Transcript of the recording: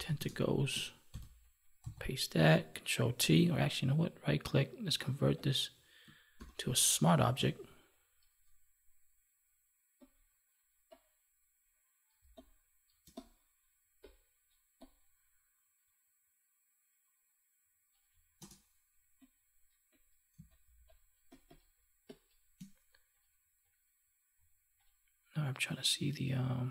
tentacles. Paste that, Control T, or actually, you know what? Right click, let's convert this to a smart object. Now I'm trying to see the